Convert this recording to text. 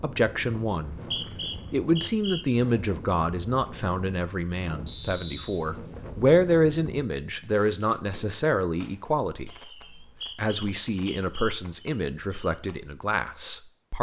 Objection 1: It would seem that the image of God is not found in every man. 74. Where there is an image there is not necessarily equality; as we see in a person's image reflected in a glass (II, Q.